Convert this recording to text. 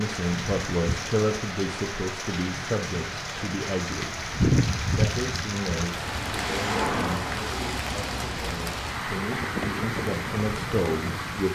Part was fill up the big circles to be subjects to the ideal. The first thing was the introduction of stones with